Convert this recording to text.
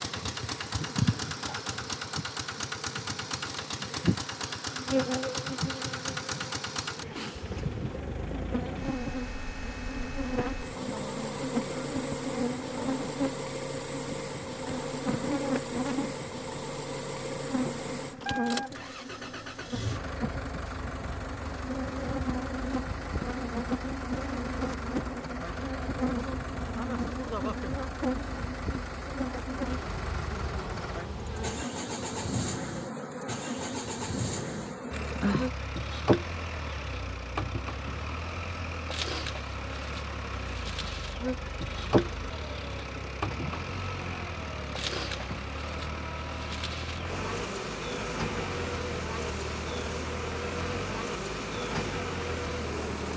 (no speech)